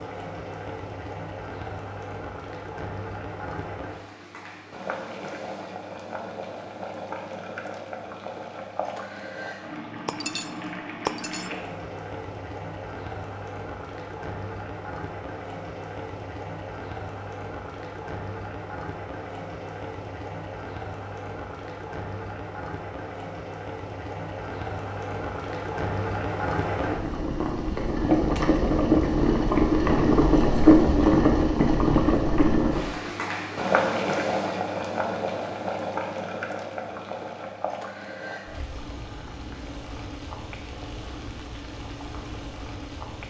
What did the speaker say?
(no speech)